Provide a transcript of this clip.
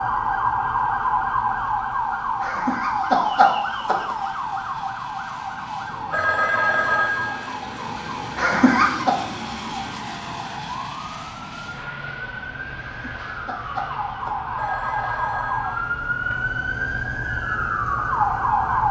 (no speech)